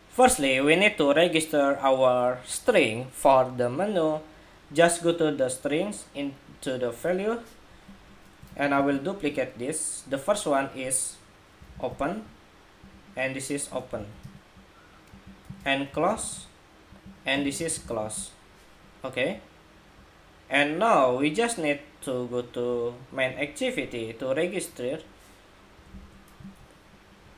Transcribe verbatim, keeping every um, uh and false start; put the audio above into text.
Firstly, we need to register our string for the menu. Just go to the strings into the value, and I will duplicate this. The first one is open, and this is open, and close, and this is close. Okay, and now we just need to go to main activity to register